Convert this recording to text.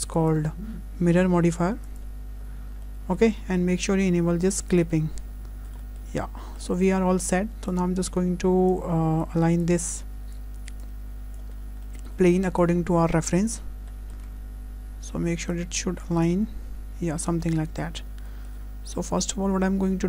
it's called mirror modifier. Okay, and make sure you enable this clipping. Yeah, so we are all set. So now I'm just going to align this plane according to our reference. So make sure it should align, yeah, something like that. So first of all, what I'm going to